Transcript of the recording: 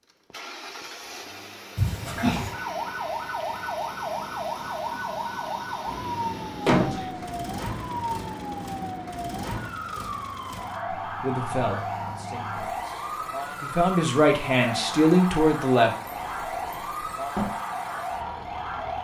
Wither fell. He found his right hand stealing toward the left.